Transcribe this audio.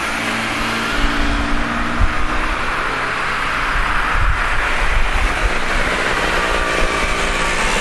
(no speech)